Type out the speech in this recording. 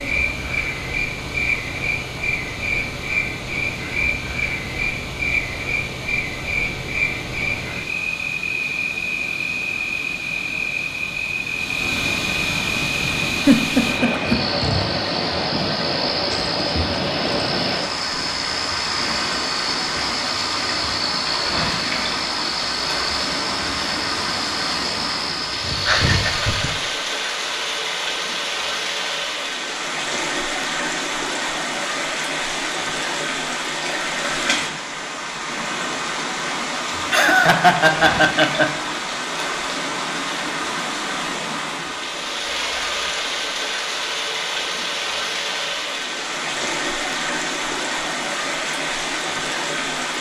(no speech)